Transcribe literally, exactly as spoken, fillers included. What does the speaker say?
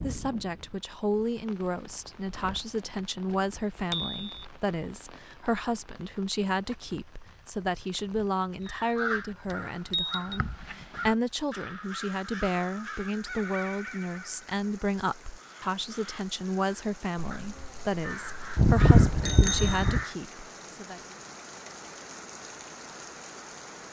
The subject which wholly engrossed Natásha's attention was her family, that is, her husband whom she had to keep so that he should belong entirely to her and to the home, and the children whom she had to bear, bring into the world, nurse, and bring up. Natásha's attention was her family, that is, her husband whom she had to keep so that he